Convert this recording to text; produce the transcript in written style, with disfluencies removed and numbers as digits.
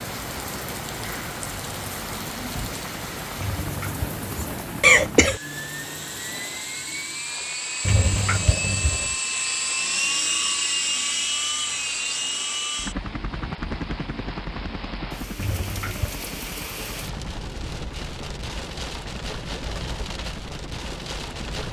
(no speech)